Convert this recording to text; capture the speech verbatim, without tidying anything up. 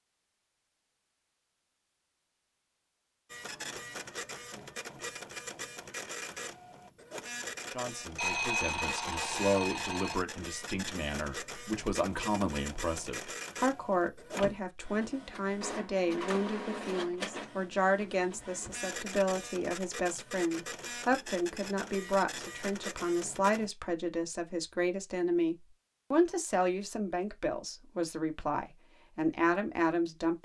Johnson gave his evidence in a slow, deliberate, and distinct manner, which was uncommonly impressive. Harcourt would have twenty times a day wounded the feelings or jarred against the susceptibility of his best friend. Upton could not be brought to trench upon the slightest prejudice of his greatest enemy. "I want to sell you some bank bills," was the reply, and Adam Adams dumped